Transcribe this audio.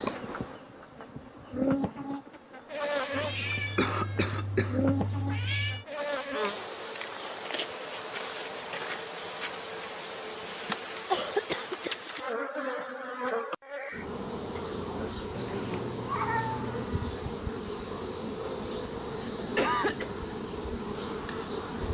(no speech)